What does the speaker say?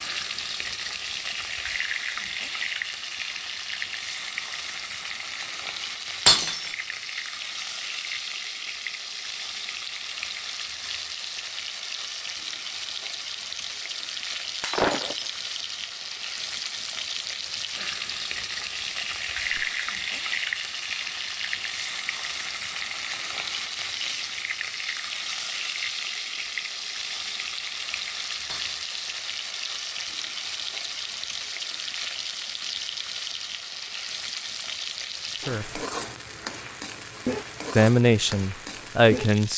Examination. I can